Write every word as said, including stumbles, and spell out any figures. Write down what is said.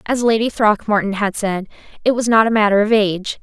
As Lady Throckmorton had said, it was not a matter of age.